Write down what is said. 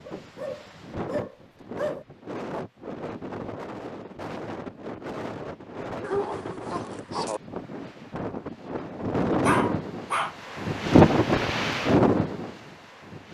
(no speech)